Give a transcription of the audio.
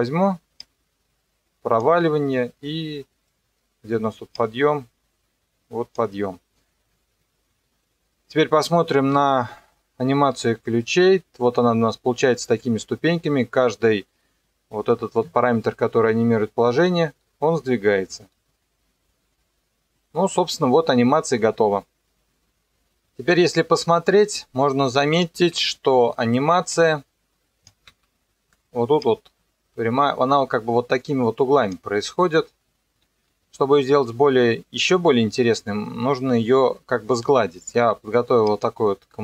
Возьму проваливание и где у нас тут подъем. Вот подъем. Теперь посмотрим на анимацию ключей. Вот она у нас получается такими ступеньками. Каждый вот этот вот параметр, который анимирует положение, он сдвигается. Ну, собственно, вот анимация готова. Теперь, если посмотреть, можно заметить, что анимация вот тут вот прямая, она как бы вот такими вот углами происходит. Чтобы ее сделать еще более интересным, нужно ее как бы сгладить. Я подготовил вот такой вот